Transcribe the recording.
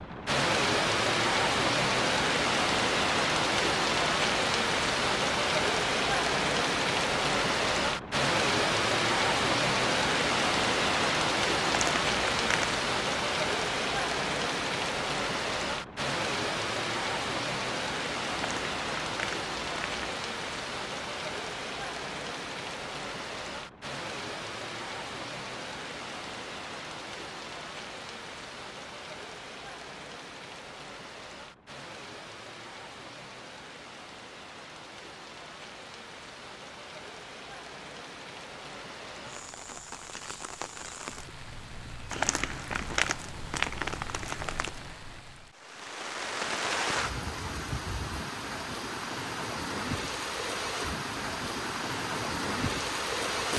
(no speech)